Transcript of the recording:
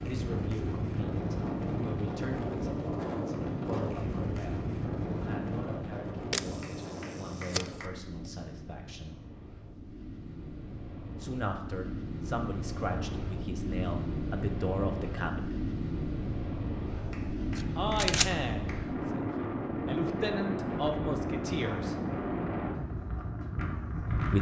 This review convenes when we turn on some products, pull up a rep, and not apparently want one day of personal satisfaction. Soon after, somebody scratched with his nail at the door of the cabinet. I am, said he, a lieutenant of musketeers.